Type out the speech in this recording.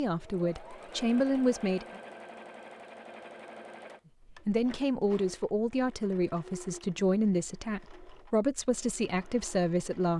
Afterward, Chamberlain was made, and then came orders for all the artillery officers to join in this attack. Roberts was to see active service at last.